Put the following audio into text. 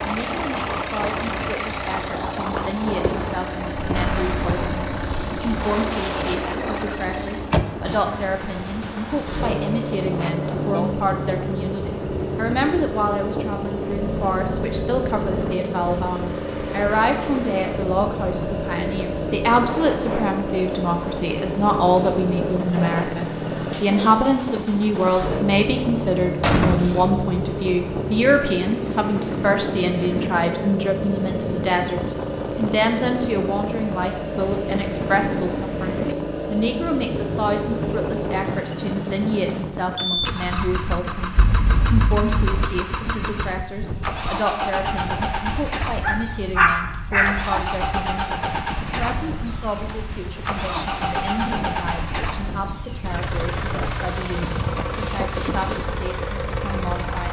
Making a powerful fitness effort to insinuate himself amongst necessary persons, who conform to the taste of his oppressors, adopt their opinions, and hopes by imitating them to form part of their community. I remember that while I was travelling through the forests which still cover the state of Alabama, I arrived one day at the log house of a pioneer. The absolute supremacy of democracy is not all that we meet with in America. The inhabitants of the New World may be considered from more than one point of view. The Europeans, having dispersed the Indian tribes and driven them into the deserts, condemned them to a wandering life full of inexpressible sufferings. The Negro makes 1,000 fruitless efforts to insinuate himself amongst men who repulse him. He conforms to the taste of his oppressors, adopts their opinions, and hopes by imitating them to form a part of their community. The present and probable future condition of the Indian tribes which inhabit the territory possessed by the Union, whereby the savage state has become modified